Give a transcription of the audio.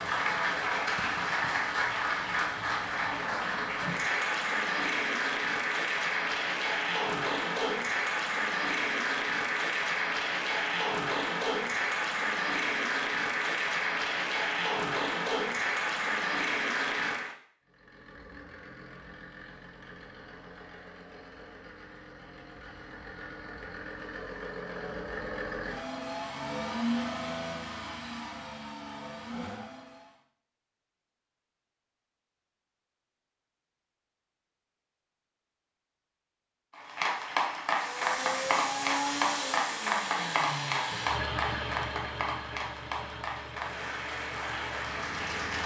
(no speech)